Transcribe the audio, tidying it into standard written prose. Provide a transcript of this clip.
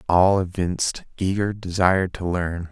all evinced eager desire to learn.